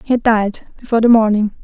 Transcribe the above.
He died before the morning.